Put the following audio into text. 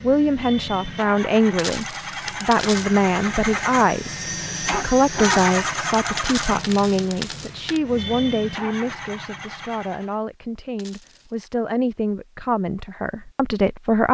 William Henshaw frowned angrily. That was the man, but his eyes. The collector's eyes sought the teapot longingly. That she was one day to be mistress of the Strata and all it contained was still anything but common to her. Prompted it, for her